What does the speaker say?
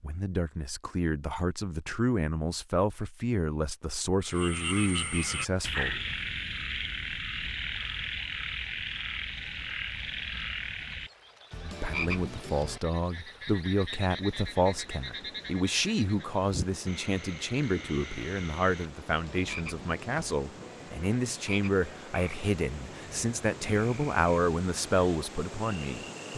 When the darkness cleared, the hearts of the true animals fell for fear lest the sorcerer's ruse be successful. Battling with the false dog, the real cat with the false cat. It was she who caused this enchanted chamber to appear in the heart of the foundations of my castle. And in this chamber I have hidden since that terrible hour when the spell was put upon me.